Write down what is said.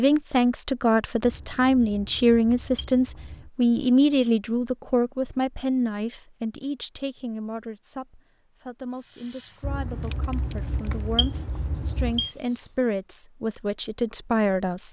Giving thanks to God for this timely and cheering assistance, we immediately drew the cork with my penknife, and each taking a moderate sup, felt the most indescribable comfort from the warmth, strength, and spirits with which it inspired us.